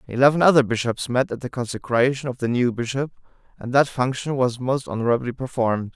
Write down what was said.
11 other bishops met at the consecration of the new bishop, and that function was most honorably performed.